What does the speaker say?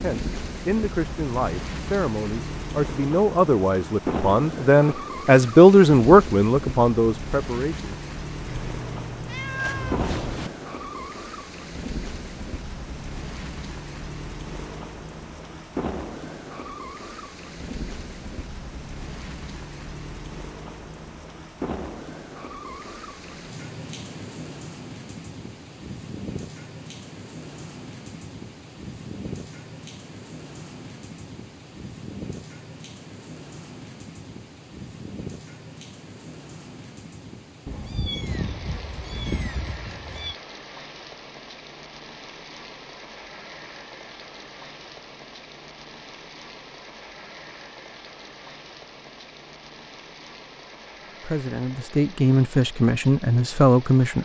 Hence, in the Christian life, ceremonies are to be no otherwise looked upon than as builders and workmen look upon those preparations. President of the State Game and Fish Commission and his fellow commissioners.